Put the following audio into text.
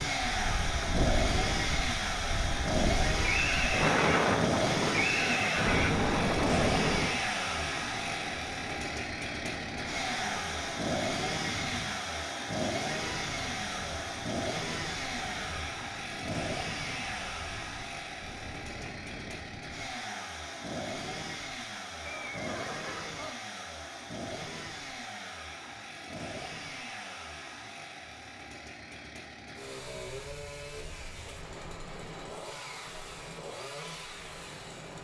(no speech)